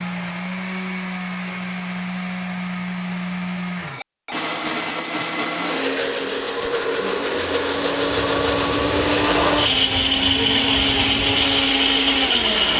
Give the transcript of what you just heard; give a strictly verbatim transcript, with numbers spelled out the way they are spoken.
(no speech)